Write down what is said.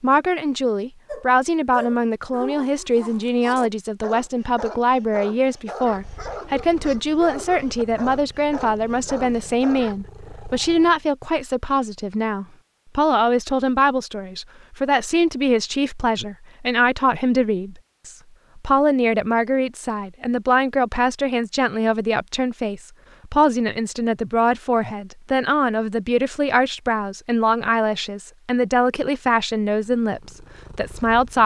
Margaret and Julie, browsing about among the colonial histories and genealogies of the Weston Public Library years before, had come to a jubilant certainty that Mother's grandfather must have been the same man, but she did not feel quite so positive now. Paula always told him Bible stories, for that seemed to be his chief pleasure, and I taught him to read. Paula neared at Marguerite's side, and the blind girl passed her hands gently over the upturned face, pausing an instant at the broad forehead, then on over the beautifully arched brows and long eyelashes, and the delicately fashioned nose and lips that smiled softly